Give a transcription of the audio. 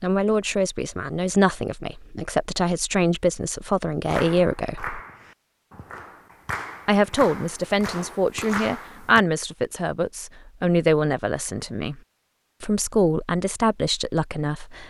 and my Lord Shrewsbury's man knows nothing of me, except that I had strange business at Fotheringay a year ago. I have told Mr. Fenton's fortune here, and Mr. Fitzherbert's, only they will never listen to me. From school and established at Luckenough,